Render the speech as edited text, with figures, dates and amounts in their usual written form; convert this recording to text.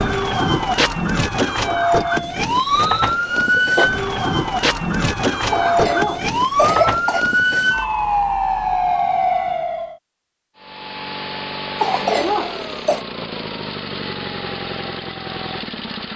(no speech)